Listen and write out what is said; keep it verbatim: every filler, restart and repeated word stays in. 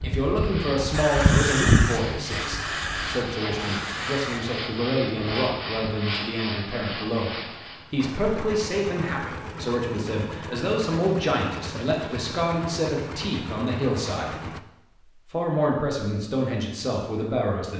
If you're looking for a small, resolute boy of six, said to Richmond, addressing himself to the lady on the rock rather than to the angry parent below, he's perfectly safe and happy, Sir Richmond said, as though some old giantess had left the scarlet set of teeth on the hillside. Far more impressive than Stonehenge itself were the barrows that